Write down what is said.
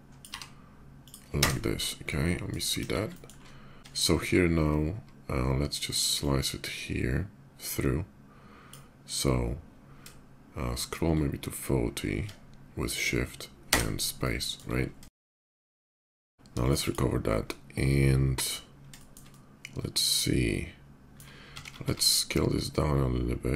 like this. Okay, let me see that. So here now, let's just slice it here through. So scroll maybe to 40 with shift and space, right? Now let's recover that and let's see. Let's scale this down a little bit.